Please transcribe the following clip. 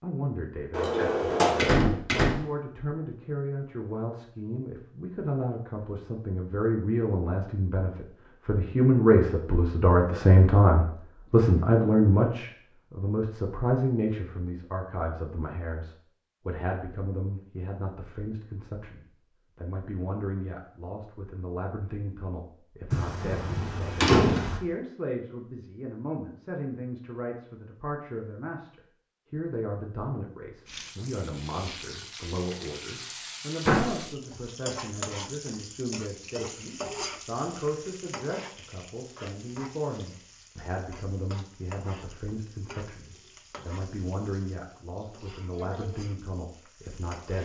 I wonder, David, if you are determined to carry out your wild scheme, if we could not accomplish something of very real and lasting benefit for the human race of Pellucidar at the same time. Listen, I have learned much of a most surprising nature from these archives of the Mahars. What had become of them, he had not the faintest conception. They might be wandering yet, lost within the labyrinthine tunnel, if not dead within. Here, slaves were busy in a moment, setting things to rights for the departure of their master. Here they are the dominant race. We are the monsters, the lower orders. When the balance of the procession had entered and resumed their stations, Don Croesus addressed the couple standing before him. What had become of them, he had not the faintest conception. They might be wandering yet, lost within the labyrinthine tunnel, if not dead